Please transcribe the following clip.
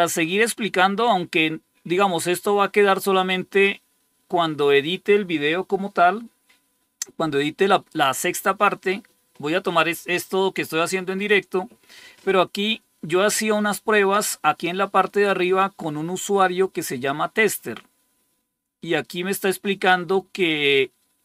seguir explicando, aunque digamos esto va a quedar solamente cuando edite el video como tal, cuando edite la sexta parte. Voy a tomar esto que estoy haciendo en directo, pero aquí yo hacía unas pruebas aquí en la parte de arriba con un usuario que se llama Tester, y aquí me está explicando que